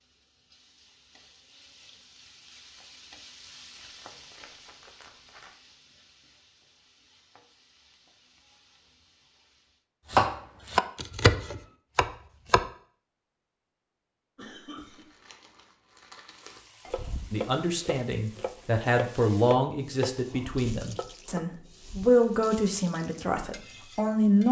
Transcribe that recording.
The understanding that had for long existed between them. We'll go to see my betrothed. Only